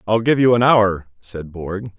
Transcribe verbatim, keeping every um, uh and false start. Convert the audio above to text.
"I'll give you an hour," said Borg.